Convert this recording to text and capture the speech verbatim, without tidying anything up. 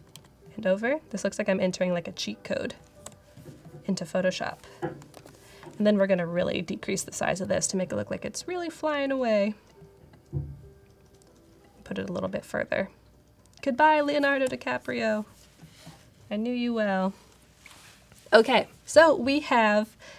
and over. This looks like I'm entering like a cheat code into Photoshop. And then we're gonna really decrease the size of this to make it look like it's really flying away. Put it a little bit further. Goodbye, Leonardo DiCaprio. I knew you well. Okay, so we have